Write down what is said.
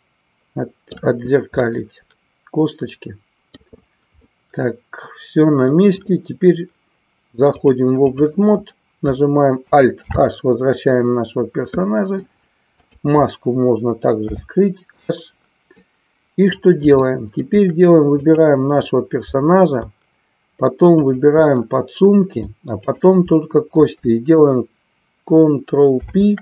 отзеркалить косточки. Так, все на месте. Теперь заходим в Object Mode, нажимаем Alt-H, возвращаем нашего персонажа. Маску можно также скрыть. И что делаем? Теперь выбираем нашего персонажа, потом выбираем подсумки, а потом только кости. И делаем Ctrl-P,